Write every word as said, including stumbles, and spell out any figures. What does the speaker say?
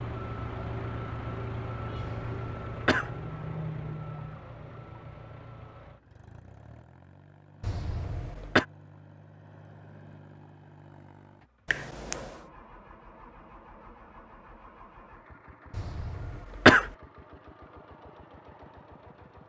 (no speech)